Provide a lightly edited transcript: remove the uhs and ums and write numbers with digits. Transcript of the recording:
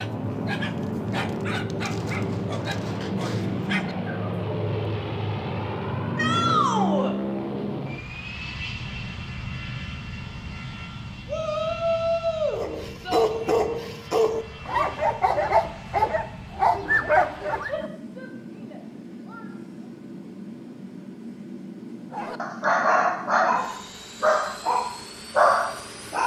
(no speech)